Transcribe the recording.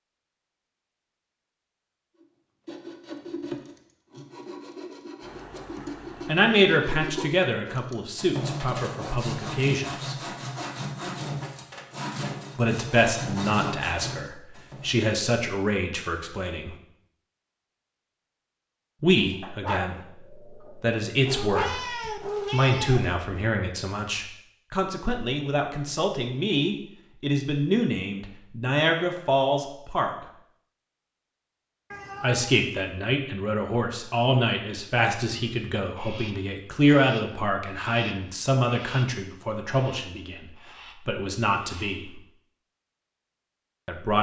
And I made her patch together a couple of suits proper for public occasions. But it's best not to ask her. She has such a rage for explaining. We, again. That is its word. Mine too now from hearing it so much. Consequently, without consulting me, it has been new named Niagara Falls Park. I escaped that night and rode a horse all night as fast as he could go, hoping to get clear out of the park and hide in some other country before the trouble should begin. But it was not to be. That brought